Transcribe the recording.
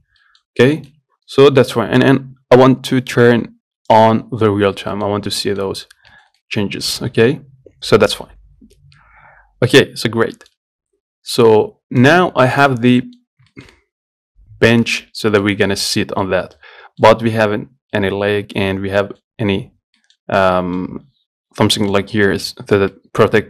Okay, so that's why, and I want to turn on the real time. I want to see those changes. Okay, so that's fine. Okay, so great. So now I have the bench so that we're gonna sit on that, but we haven't any leg, and we have any something like here is that protect